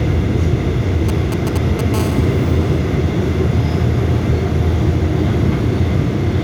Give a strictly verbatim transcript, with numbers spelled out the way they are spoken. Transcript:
(no speech)